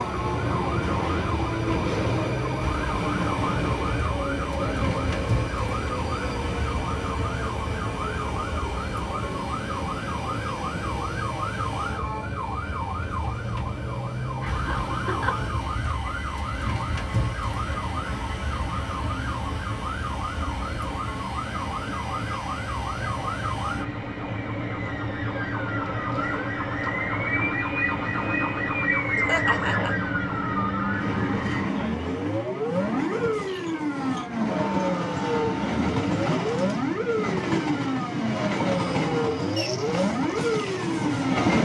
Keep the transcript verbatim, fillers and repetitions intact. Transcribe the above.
(no speech)